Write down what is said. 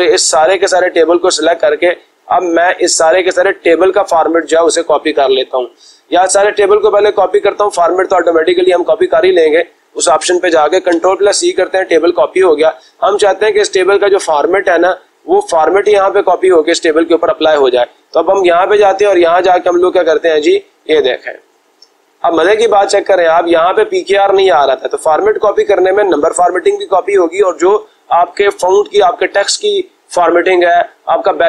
इस सारे के सारे टेबल को सिलेक्ट करके अब मैं इस सारे के सारे टेबल का फॉर्मेट जो है उसे कॉपी कर लेता हूँ। या सारे टेबल को पहले कॉपी करता हूँ, फॉर्मेट तो ऑटोमेटिकली हम कॉपी कर ही लेंगे। उस ऑप्शन पे जाके Ctrl+C करते हैं, टेबल कॉपी हो गया। हम चाहते हैं कि इस टेबल का जो फॉर्मेट है ना वो फॉर्मेट यहाँ पे कॉपी होकर इस टेबल के ऊपर अप्लाई हो जाए। तो अब हम यहाँ पे जाते हैं और यहाँ जाके हम लोग क्या करते हैं जी, ये देखें। अब मजे की बात चेक करें आप, यहाँ पे PKR नहीं आ रहा था, तो फॉर्मेट कॉपी करने में नंबर फॉर्मेटिंग भी कॉपी होगी और जो आपके फ़ॉन्ट की, आपके टेक्स्ट की फॉर्मेटिंग है, आपका